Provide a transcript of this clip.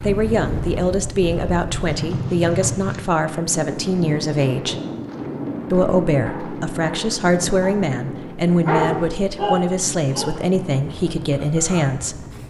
They were young, the eldest being about 20, the youngest not far from 17 years of age. Aubert, a fractious, hard-swearing man, and when mad would hit one of his slaves with anything he could get in his hands.